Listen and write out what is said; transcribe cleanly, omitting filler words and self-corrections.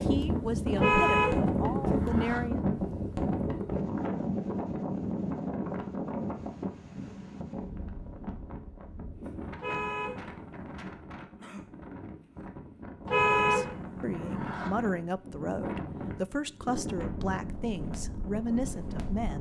He was the epitome of all Venarian. Muttering up the road, the first cluster of black things reminiscent of men.